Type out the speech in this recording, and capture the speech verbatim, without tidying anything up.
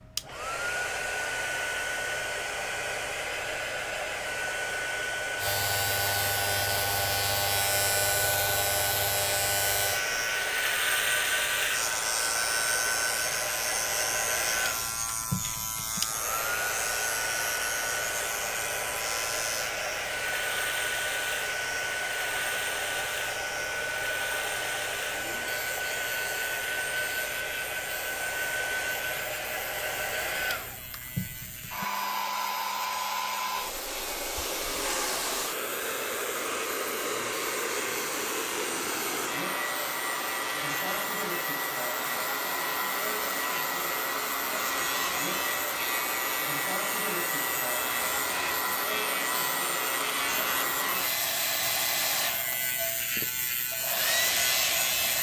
(no speech)